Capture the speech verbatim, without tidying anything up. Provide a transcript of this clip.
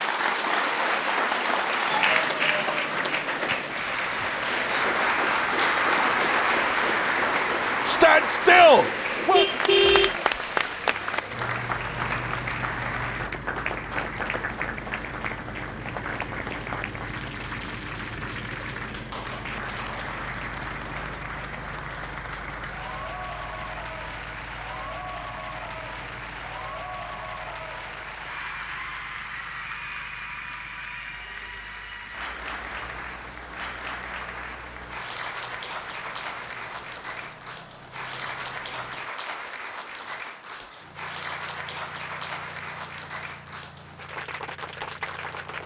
Stand still!